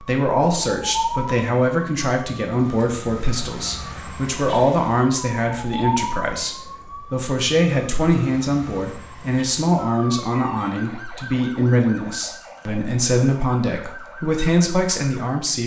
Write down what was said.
They were all searched, but they however contrived to get on board 4 pistols, which were all the arms they had for the enterprise. Le Forget had 20 hands on board, and his small arms on the awning to be in readiness, and 7 upon deck, with handspikes and the arms seized